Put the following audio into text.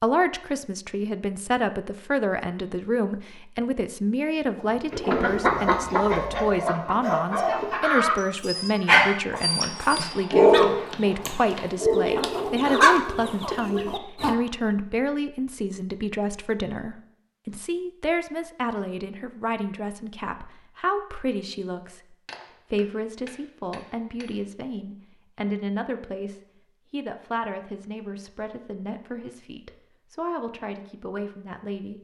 A large Christmas tree had been set up at the further end of the room, and with its myriad of lighted tapers and its load of toys and bonbons, interspersed with many a richer and more costly gift, made quite a display. They had a very pleasant time, and returned barely in season to be dressed for dinner. "And see, there's Miss Adelaide in her riding dress and cap. How pretty she looks! Favor is deceitful, and beauty is vain. And in another place, he that flattereth his neighbor spreadeth a net for his feet. So I will try to keep away from that lady.